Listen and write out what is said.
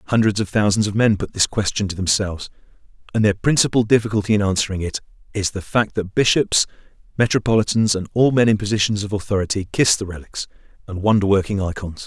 Hundreds of thousands of men put this question to themselves, and their principal difficulty in answering it is the fact that bishops, metropolitans, and all men in positions of authority kiss the relics and wonder-working icons.